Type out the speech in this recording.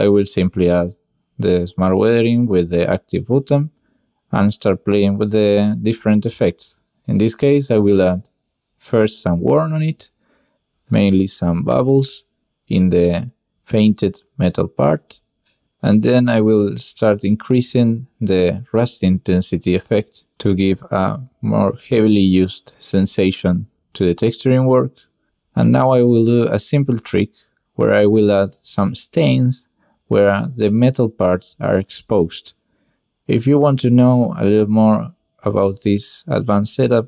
I will simply add the smart weathering with the active button and start playing with the different effects. In this case, I will add first some worn on it, mainly some bubbles in the painted metal part, and then I will start increasing the rust intensity effect to give a more heavily used sensation to the texturing work. And now I will do a simple trick where I will add some stains where the metal parts are exposed. If you want to know a little more about this advanced setup,